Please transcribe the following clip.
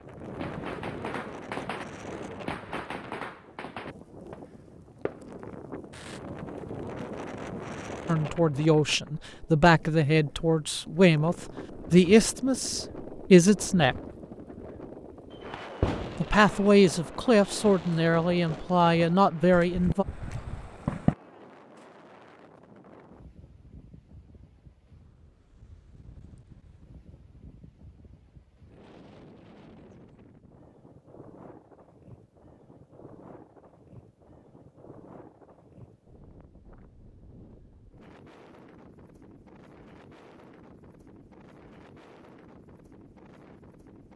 Turn toward the ocean, the back of the head towards Weymouth. The isthmus is its neck. The pathways of cliffs ordinarily imply a not very involved.